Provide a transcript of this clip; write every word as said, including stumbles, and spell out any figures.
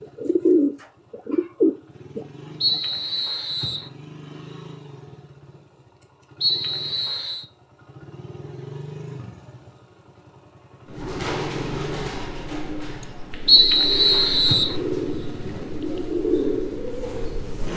(no speech)